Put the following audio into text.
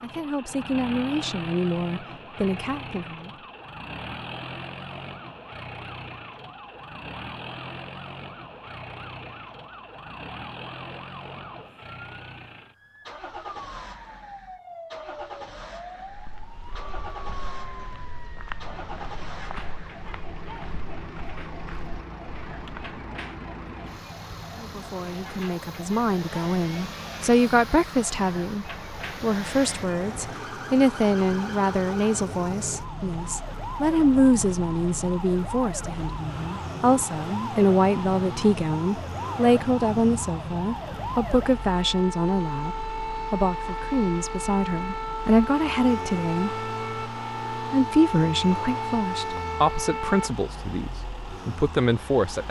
I can't help seeking admiration any more than a cat can help. Before he could make up his mind to go in. "So you got breakfast, have you?" were her first words, in a thin and rather nasal voice. Yes. Let him lose his money instead of being forced to hand it over. Elsa, in a white velvet tea gown, lay curled up on the sofa, a book of fashions on her lap, a box of creams beside her. "And I've got a headache today. I'm feverish and quite flushed." Opposite principles to these, and put them in force at